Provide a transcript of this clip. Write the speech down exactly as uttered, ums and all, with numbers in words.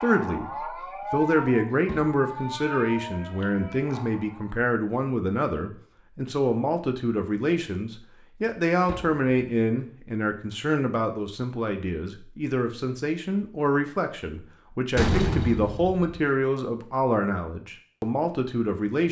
Thirdly, though there be a great number of considerations wherein things may be compared one with another, and so a multitude of relations, yet they all terminate in, and are concerned about those simple ideas, either of sensation or reflection, which I think to be the whole materials of all our knowledge. A multitude of relations